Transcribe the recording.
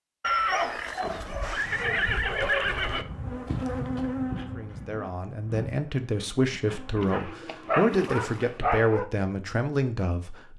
Thereon, and then entered their swift shift to row. Nor did they forget to bear with them a trembling dove,